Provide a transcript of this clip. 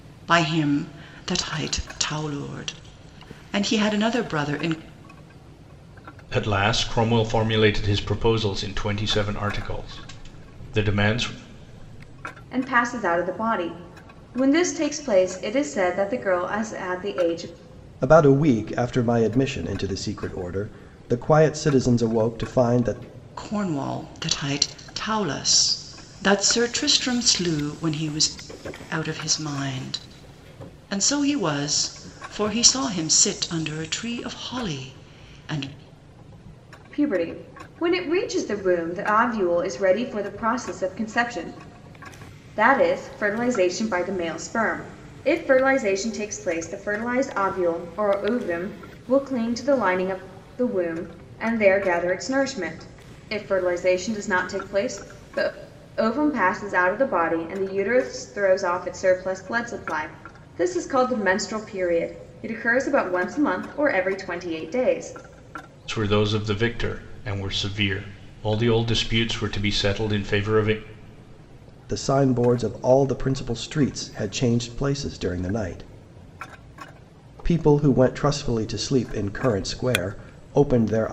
by him that hight Taulord. And he had another brother in... At last, Cromwell formulated his proposals in 27 articles. The demands... and passes out of the body. When this takes place, it is said that the girl is at the age of... About a week after my admission into the secret order, the quiet citizens awoke to find that Cornwall that hight Taulus, that Sir Tristram slew when he was out of his mind. And so he was, for he saw him sit under a tree of holly, and... Puberty. When it reaches the womb, the ovule is ready for the process of conception. That is, fertilization by the male sperm. If fertilization takes place, the fertilized ovule, or ovum, will cling to the lining of the womb and there gather its nourishment. If fertilization does not take place, the ovum passes out of the body and the uterus throws off its surplus blood supply. This is called the menstrual period. It occurs about once a month or every 28 days. These were those of the victor and were severe. All the old disputes were to be settled in favor of it. The signboards of all the principal streets had changed places during the night. People who went trustfully to sleep in Currant Square opened their